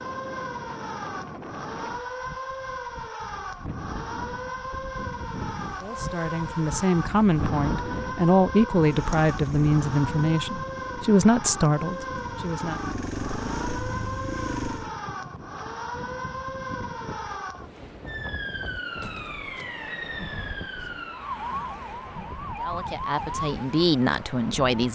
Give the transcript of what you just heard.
All starting from the same common point, and all equally deprived of the means of information. She was not startled. She was not... Delicate appetite indeed not to enjoy these